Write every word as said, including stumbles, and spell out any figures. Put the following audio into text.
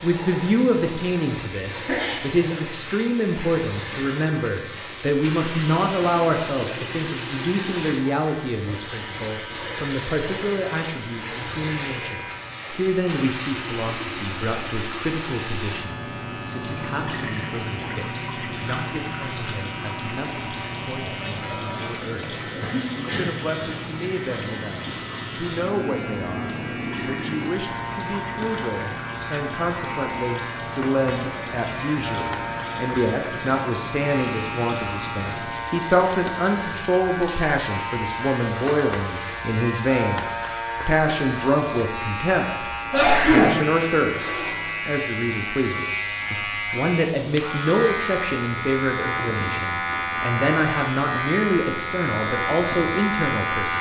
With the view of attaining to this, it is of extreme importance to remember that we must not allow ourselves to think of deducing the reality of this principle from the particular attributes of human nature. Here then we see philosophy brought to a critical position, since it has to be firmly fixed, notwithstanding that it has nothing to support it in heaven or earth. You should have left it to me then, madame, to know what they are. But you wished to be frugal, and consequently to lend at usury. And yet, notwithstanding this want of respect, he felt an uncontrollable passion for this woman boiling in his veins, passion drunk with contempt, passion or thirst, as the reader pleases. One that admits no exception in favor of inclination. And then I have not merely external, but also internal purposes.